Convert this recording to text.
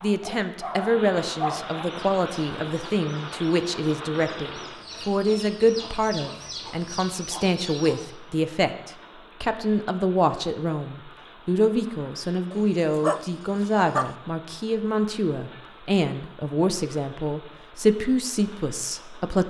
The attempt ever relishes of the quality of the thing to which it is directed, for it is a good part of, and consubstantial with, the effect. Captain of the watch at Rome, Ludovico, son of Guido di Gonzaga, Marquis of Mantua, and, of worse example, Cepus Sipus, a